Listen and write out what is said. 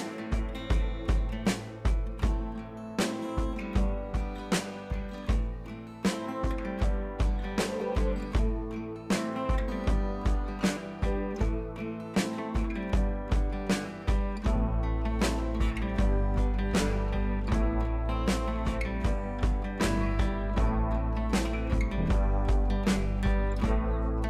(no speech)